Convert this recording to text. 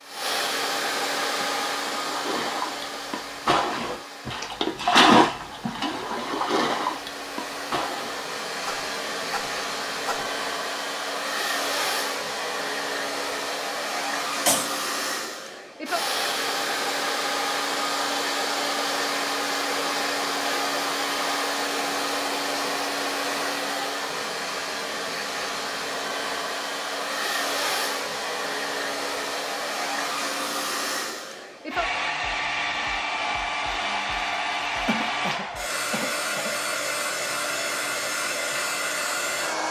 (no speech)